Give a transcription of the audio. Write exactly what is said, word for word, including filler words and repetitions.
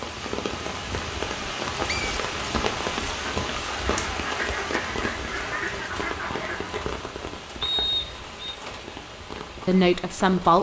The note of some bulk